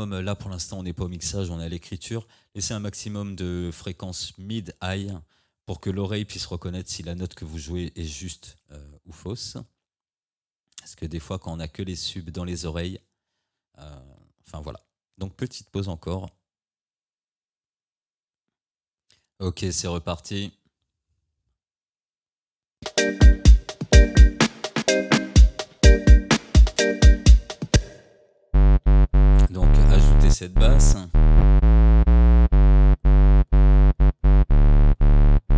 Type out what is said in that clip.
Là, pour l'instant, on n'est pas au mixage, on est à l'écriture. Laissez un maximum de fréquences mid-high pour que l'oreille puisse reconnaître si la note que vous jouez est juste ou fausse. Parce que des fois, quand on n'a que les subs dans les oreilles, enfin voilà. Donc, petite pause encore. Ok, c'est reparti. Donc, ajoutez cette basse.